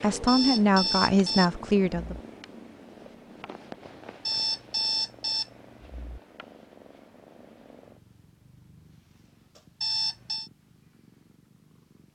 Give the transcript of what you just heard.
Gaston had now got his mouth cleared of the